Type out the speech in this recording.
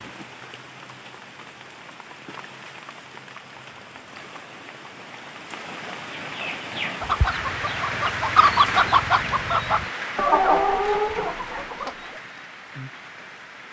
(no speech)